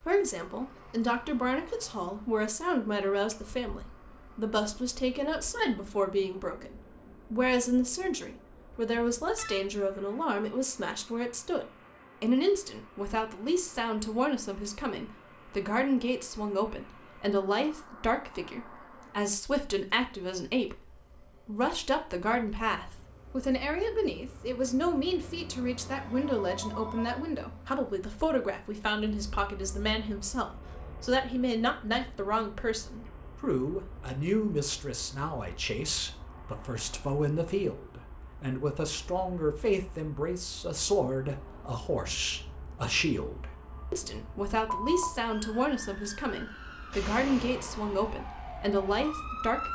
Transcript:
For example, in Dr. Barnicott's hall, where a sound might arouse the family, the bust was taken outside before being broken, whereas in the surgery, where there was less danger of an alarm, it was smashed where it stood. In an instant, without the least sound to warn us of his coming, the garden gate swung open, and a lithe, dark figure, as swift and active as an ape, rushed up the garden path. With an area beneath, it was no mean feat to reach that window ledge and open that window. Probably the photograph we found in his pocket is the man himself, so that he may not knife the wrong person. True, a new mistress now I chase, the first foe in the field, and with a stronger faith embrace a sword, a horse, a shield. Instant, without the least sound to warn us of his coming, the garden gate swung open, and a lithe, dark